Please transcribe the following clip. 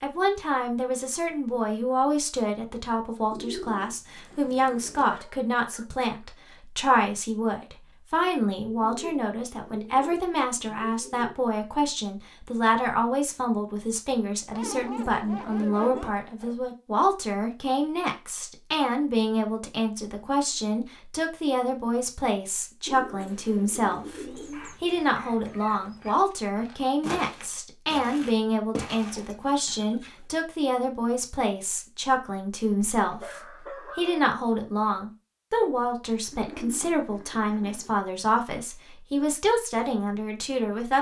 At one time there was a certain boy who always stood at the top of Walter's class, whom young Scott could not supplant, try as he would. Finally, Walter noticed that whenever the master asked that boy a question, the latter always fumbled with his fingers at a certain button on the lower part of his whip. Walter came next, and, being able to answer the question, took the other boy's place, chuckling to himself. He did not hold it long. Walter came next, and, being able to answer the question, took the other boy's place, chuckling to himself. He did not hold it long. Though Walter spent considerable time in his father's office, he was still studying under a tutor with